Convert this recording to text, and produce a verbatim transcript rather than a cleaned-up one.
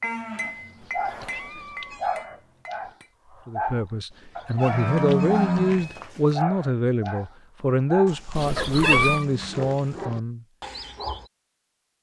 to the purpose, and what he had already used was not available, for in those parts wheat is only sown on